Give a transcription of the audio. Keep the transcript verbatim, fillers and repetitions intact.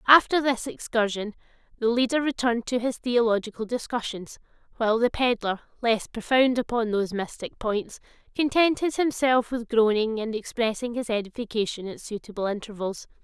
After this excursion, the leader returned to his theological discussions, while the pedlar, less profound upon those mystic points, contented himself with groaning and expressing his edification at suitable intervals.